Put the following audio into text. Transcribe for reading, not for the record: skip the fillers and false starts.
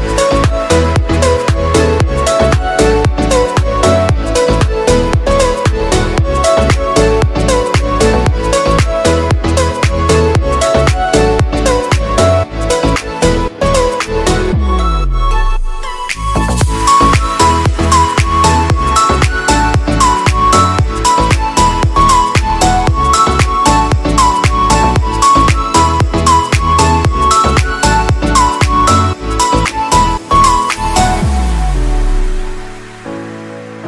(no speech)